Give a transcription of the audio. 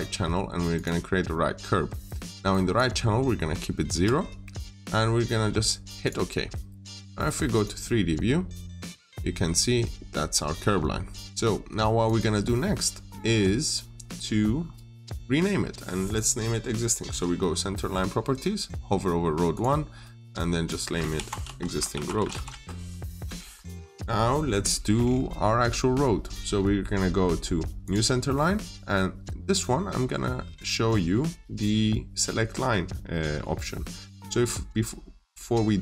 channel and we're going to create the right curve. Now in the right channel, we're going to keep it 0 and we're going to just hit OK. Now if we go to 3D view, you can see that's our curve line. So now what we're going to do next is to rename it, and let's name it existing. So we go center line properties, hover over road 1, and then just name it existing road. Now let's do our actual road. So we're gonna go to new center line, and this one I'm gonna show you the select line option. So if before we